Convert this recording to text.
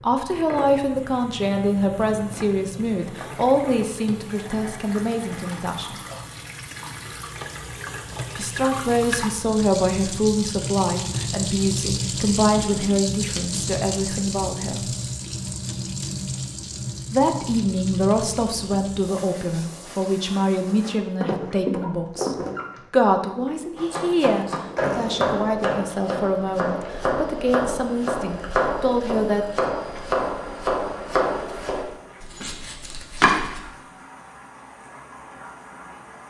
After her life in the country and in her present serious mood, all this seemed grotesque and amazing to Natasha. She struck those who saw her by her fullness of life and beauty, combined with her indifference to everything about her. That evening the Rostovs went to the opera, for which Maria Dmitrievna had taken a box. God, why isn't he here? Natasha quieted herself for a moment, but again some instinct told her that